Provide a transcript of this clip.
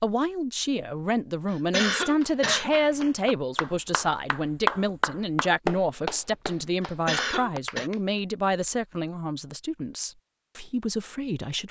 A wild cheer rent the room, and instanter the chairs and tables were pushed aside when Dick Milton and Jack Norfolk stepped into the improvised prize ring made by the circling arms of the students. "He was afraid I should